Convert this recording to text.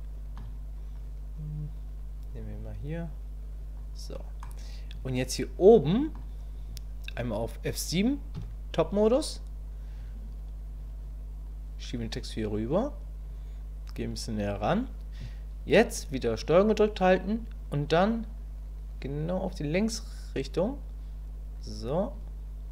Nehmen wir mal hier. So. Und jetzt hier oben einmal auf F7, Top-Modus. Schieben den Text hier rüber. Gehen ein bisschen näher ran. Jetzt wieder Steuerung gedrückt halten und dann genau auf die Längsrichtung. So.